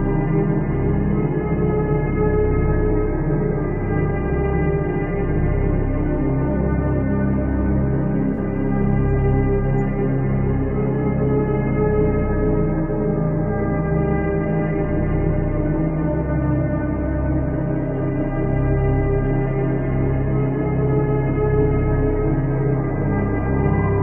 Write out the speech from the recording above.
(no speech)